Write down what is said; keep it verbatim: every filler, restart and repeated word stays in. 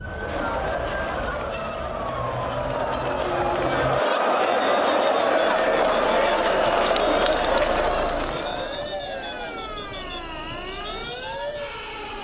(no speech)